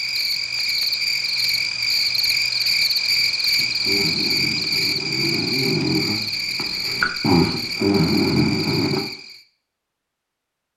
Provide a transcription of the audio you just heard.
(no speech)